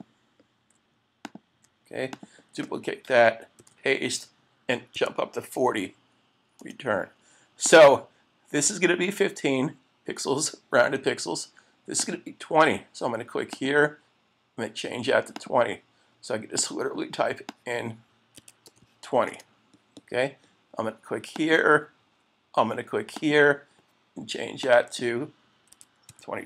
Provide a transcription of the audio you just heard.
Okay, duplicate that, paste, and jump up to 40, return. So this is going to be 15 pixels, rounded pixels. This is going to be 20. So I'm going to click here, and then change that to 20. So I can just literally type in 20. Okay, I'm going to click here, I'm going to click here, and change that to 20.